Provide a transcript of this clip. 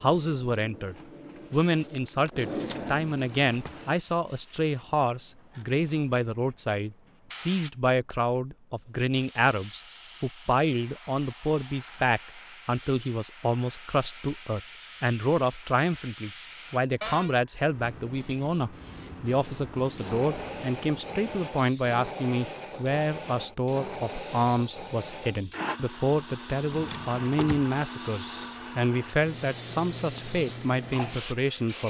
Houses were entered. Women insulted. Time and again, I saw a stray horse grazing by the roadside, seized by a crowd of grinning Arabs who piled on the poor beast's back until he was almost crushed to earth and rode off triumphantly, while their comrades held back the weeping owner. The officer closed the door and came straight to the point by asking me where our store of arms was hidden before the terrible Armenian massacres, and we felt that some such fate might be in preparation for